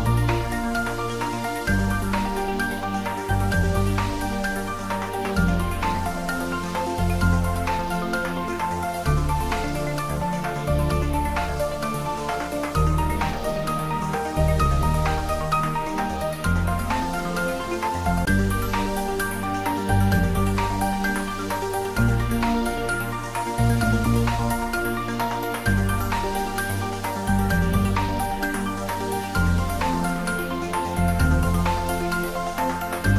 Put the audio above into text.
(no speech)